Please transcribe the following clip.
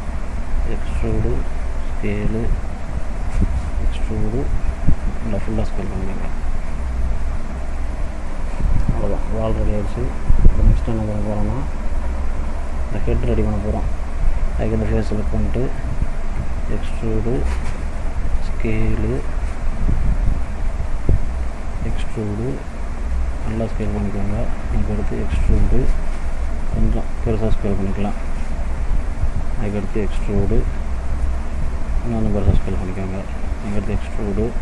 Extrude scale extrude ఇలా full scale ఉంది. அவ்வளோ வால் ரெடி ஆகிடுச்சு. இப்போ நெக்ஸ்ட் என்ன பண்ண போகிறோன்னா இந்த ஹெட் ரெடி பண்ண போகிறோம். அதுக்கு இந்த ஃபேஸ் லுக் பண்ணிட்டு எக்ஸ்ட்ரூடு ஸ்கேலு எக்ஸ்ட்ரூடு நல்லா ஸ்கேல் பண்ணிக்கோங்க. அதுக்கடுத்து எக்ஸ்ட்ரூடு கொஞ்சம் பெருசாக ஸ்கேல் பண்ணிக்கலாம். அதுக்கடுத்து எக்ஸ்ட்ரூடு இன்னும் பெருசாக ஸ்கேல் பண்ணிக்கோங்க. அதுக்கடுத்து எக்ஸ்ட்ரூடு